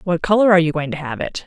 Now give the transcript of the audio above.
What color are you going to have it?